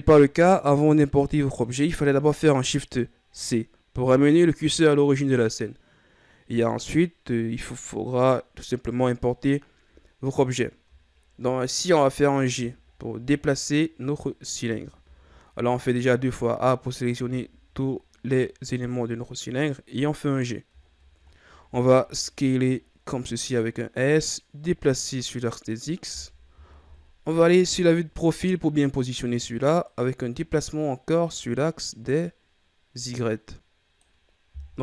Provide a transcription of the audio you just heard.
Pas le cas, avant d'importer votre objet, il fallait d'abord faire un Shift-C pour amener le curseur à l'origine de la scène. Et ensuite, il faudra tout simplement importer votre objet. Donc ici, on va faire un G pour déplacer notre cylindre. Alors on fait déjà 2 fois A pour sélectionner tous les éléments de notre cylindre et on fait un G. On va scaler comme ceci avec un S, déplacer sur l'axe des X. On va aller sur la vue de profil pour bien positionner celui-là avec un déplacement encore sur l'axe des Y.